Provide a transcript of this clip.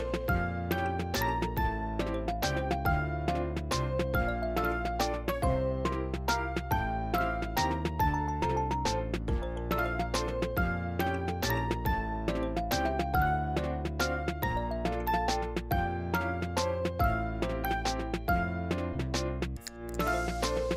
(no speech)